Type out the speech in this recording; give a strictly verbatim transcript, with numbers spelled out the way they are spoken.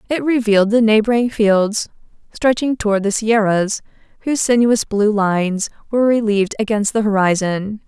It revealed the neighboring fields, stretching toward the Sierras, whose sinuous blue lines were relieved against the horizon.